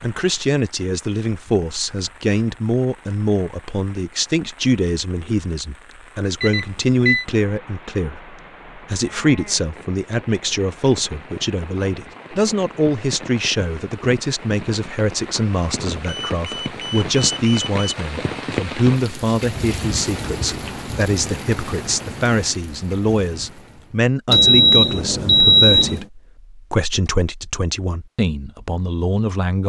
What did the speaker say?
And Christianity as the living force has gained more and more upon the extinct Judaism and heathenism, and has grown continually clearer and clearer, as it freed itself from the admixture of falsehood which had overlaid it. Does not all history show that the greatest makers of heretics and masters of that craft were just these wise men, from whom the Father hid his secrets, that is, the hypocrites, the Pharisees and the lawyers, men utterly godless and perverted? Question 20 to 21. Upon the lawn of Langard.